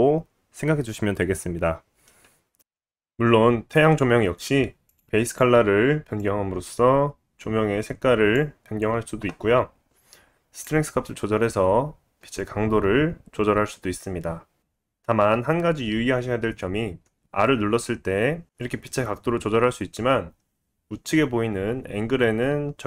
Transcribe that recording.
생각해 주시면 되겠습니다. 물론 태양 조명 역시 베이스 컬러를 변경함으로써 조명의 색깔을 변경할 수도 있고요. 스트렝스 값을 조절해서 빛의 강도를 조절할 수도 있습니다. 다만 한 가지 유의하셔야 될 점이 R을 눌렀을 때 이렇게 빛의 각도를 조절할 수 있지만 우측에 보이는 앵글에는